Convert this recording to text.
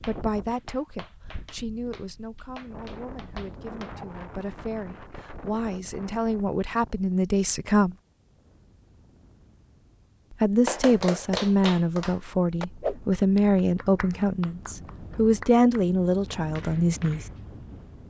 but by that token she knew it was no common old woman who had given it to her, but a fairy, wise in telling what would happen in the days to come. At this table sat a man of about 40, with a merry and open countenance, who was dandling a little child on his knees.